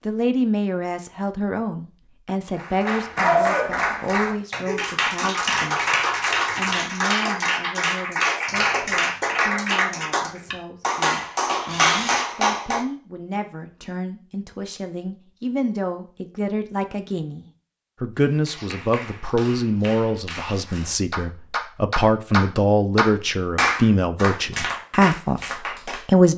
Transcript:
The Lady Mayoress held her own, and said beggars on horseback always rode to carry chickens, and that no one had ever heard of such tales being made out of a sow's ear, and that a penny would never turn into a shilling even though it glittered like a guinea. Her goodness was above the prosy morals of the husband seeker, apart from the dull literature of female virtue. I thought it was